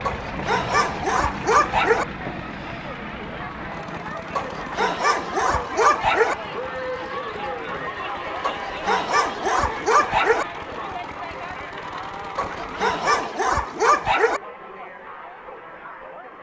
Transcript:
(no speech)